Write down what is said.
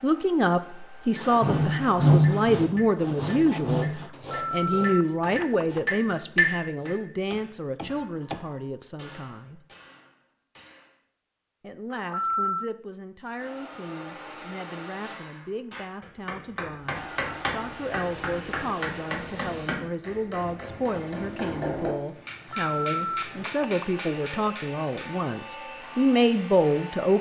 Looking up, he saw that the house was lighted more than was usual, and he knew right away that they must be having a little dance or a children's party of some kind. At last, when Zip was entirely clean and had been wrapped in a big bath towel to dry, Dr. Ellsworth apologized to Helen for his little dog spoiling her candy pull, howling, and several people were talking all at once. He made bold to open